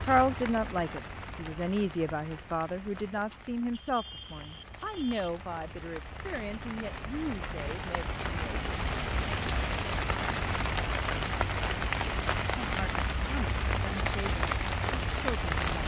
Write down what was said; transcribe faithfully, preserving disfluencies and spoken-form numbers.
Charles did not like it. He was uneasy about his father, who did not seem himself this morning. I know by bitter experience, and yet you say it makes me children